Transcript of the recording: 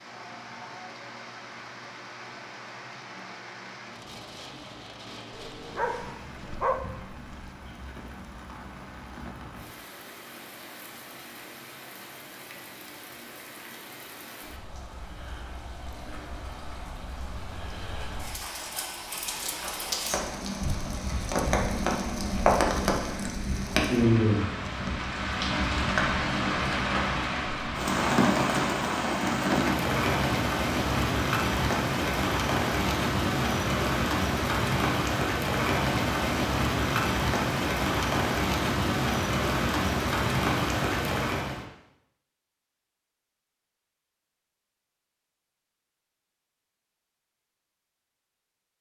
(no speech)